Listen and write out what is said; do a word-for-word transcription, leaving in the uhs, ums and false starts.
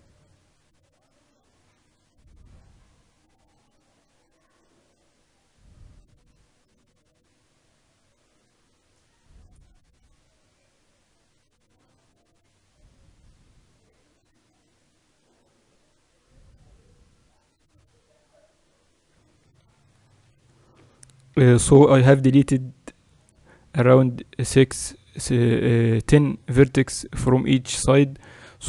Uh, so I have deleted around six, uh, ten vertex from each side.